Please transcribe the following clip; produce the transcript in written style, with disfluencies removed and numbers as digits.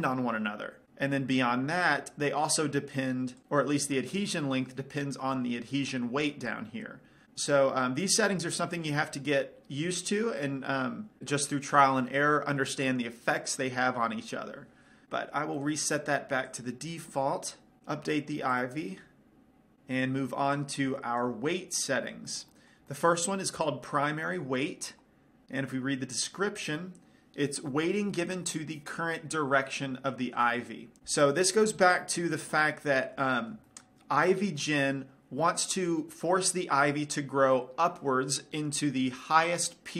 on one another. And then beyond that, they also depend, or at least the adhesion length depends on the adhesion weight down here. So these settings are something you have to get used to and just through trial and error understand the effects they have on each other. But I will reset that back to the default, update the Ivy, and move on to our weight settings. The first one is called primary weight, and if we read the description, it's weighting given to the current direction of the Ivy. So this goes back to the fact that IvyGen wants to force the Ivy to grow upwards into the highest peak